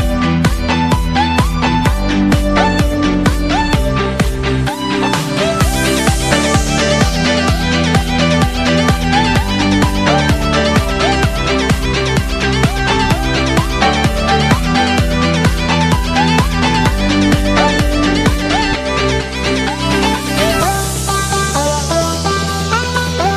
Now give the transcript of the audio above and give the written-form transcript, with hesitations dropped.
(no speech)